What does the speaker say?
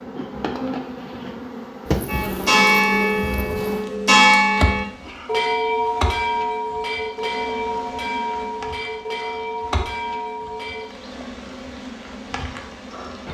(no speech)